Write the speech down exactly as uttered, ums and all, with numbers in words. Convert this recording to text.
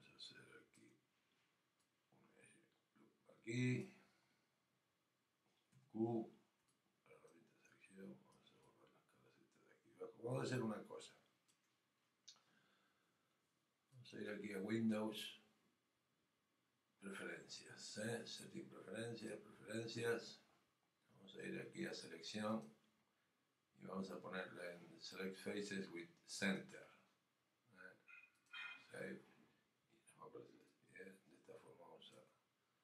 Vamos a hacer aquí un loop aquí. Q. Para la selección. Vamos a borrar las cabecitas de aquí abajo. Vamos a hacer una cosa. Vamos a ir aquí a Windows. Preferencias. ¿eh? Setting preferencias. Preferencias. Vamos a ir aquí a selección. Y vamos a ponerle en Select Faces with Center. ¿eh? Save. Y nos va a aparecer. De esta forma vamos a